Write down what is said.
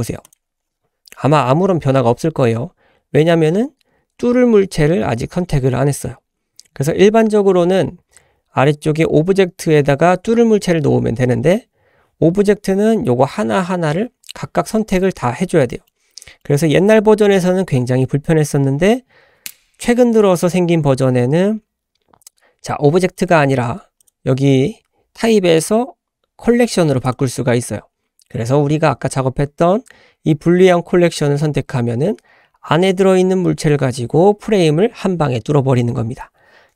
보세요. 아마 아무런 변화가 없을 거예요. 왜냐면은 뚫을 물체를 아직 선택을 안 했어요. 그래서 일반적으로는 아래쪽에 오브젝트에다가 뚫을 물체를 놓으면 되는데 오브젝트는 요거 하나하나를 각각 선택을 다 해줘야 돼요. 그래서 옛날 버전에서는 굉장히 불편했었는데 최근 들어서 생긴 버전에는 자, 오브젝트가 아니라 여기 타입에서 컬렉션으로 바꿀 수가 있어요. 그래서 우리가 아까 작업했던 이 불리한 컬렉션을 선택하면은 안에 들어있는 물체를 가지고 프레임을 한 방에 뚫어버리는 겁니다.